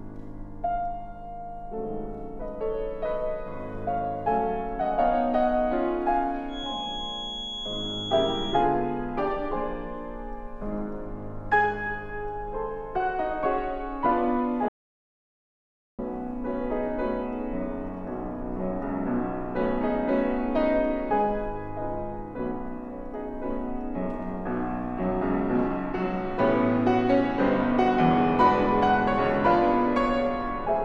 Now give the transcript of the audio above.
(no speech)